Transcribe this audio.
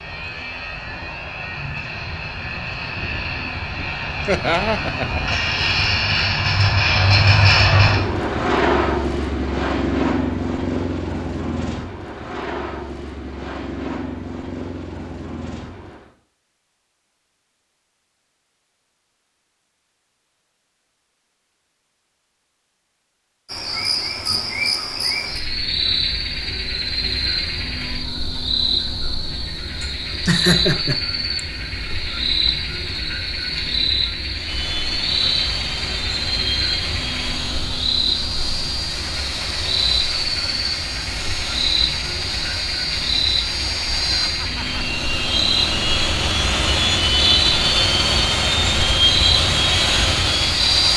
(no speech)